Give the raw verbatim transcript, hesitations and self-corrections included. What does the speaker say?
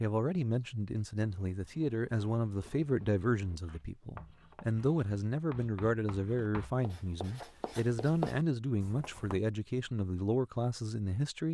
We have already mentioned incidentally the theatre as one of the favorite diversions of the people, and though it has never been regarded as a very refined amusement, it has done and is doing much for the education of the lower classes in the history